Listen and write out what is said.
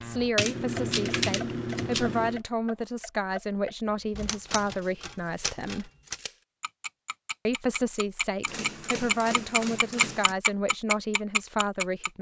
Sleary, for Sissy's sake, had provided Tom with a disguise in which not even his father recognised him. For Sissy's sake, had provided Tom with a disguise in which not even his father recognised him.